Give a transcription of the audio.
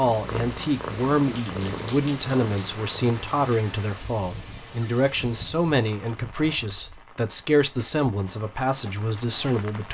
Tall, antique, worm-eaten, wooden tenements were seen tottering to their fall, in directions so many and capricious that scarce the semblance of a passage was discernible between.